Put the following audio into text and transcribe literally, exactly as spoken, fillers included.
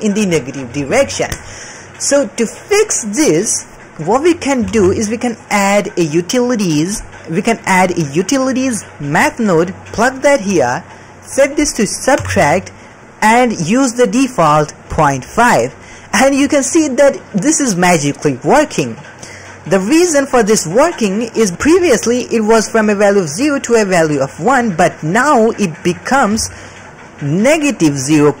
in the negative direction. So to fix this, what we can do is we can add a utilities we can add a utilities math node, plug that here, set this to subtract and use the default zero point five, and you can see that this is magically working. The reason for this working is previously it was from a value of zero to a value of one, but now it becomes negative zero